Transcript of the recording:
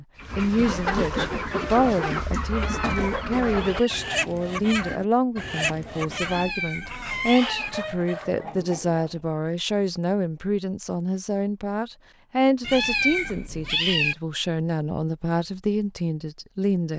in using which a borrower attempts to carry the wished-for lender along with him by force of argument, and to prove that the desire to borrow shows no imprudence on his own part, and that a tendency to lend will show none on the part of the intended lender.